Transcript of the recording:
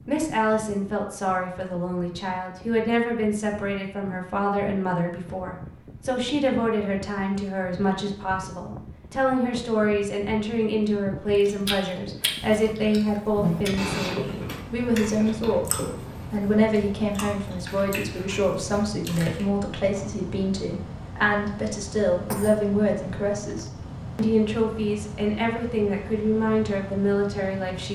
Miss Allison felt sorry for the lonely child who had never been separated from her father and mother before, so she devoted her time to her as much as possible, telling her stories and entering into her plays and pleasures as if they had both been the same. We were his only thought, and whenever he came home from his voyages we were sure of some souvenir from all the places he'd been to, and, better still, his loving words and caresses. Indian trophies and everything that could remind her of the military life she